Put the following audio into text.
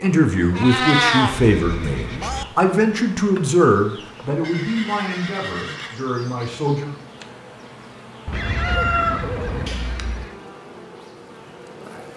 interview with which you favored me. I ventured to observe that it would be my endeavor during my sojourn.